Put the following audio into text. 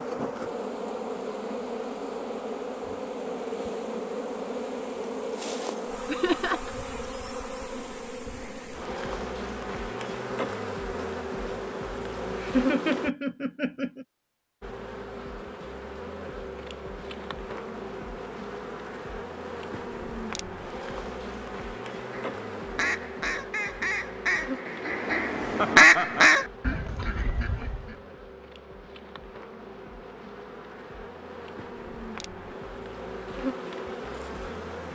(no speech)